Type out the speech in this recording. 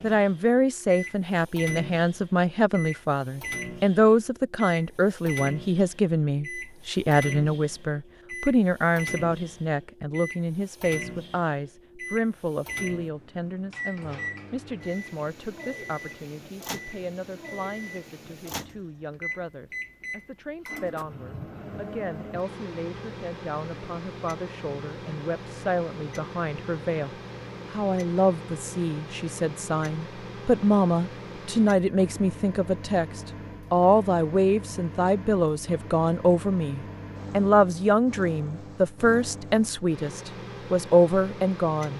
that I am very safe and happy in the hands of my Heavenly Father, and those of the kind earthly one He has given me," she added in a whisper, putting her arms about his neck and looking in his face with eyes brimful of filial tenderness and love. Mr. Dinsmore took this opportunity to pay another flying visit to his 2 younger brothers. As the train sped onward, again Elsie laid her head down upon her father's shoulder and wept silently behind her veil. "How I love the sea," she said, sighing. "But, Mamma, tonight it makes me think of a text. All thy waves and thy billows have gone over me." And love's young dream, the first and sweetest, was over and gone.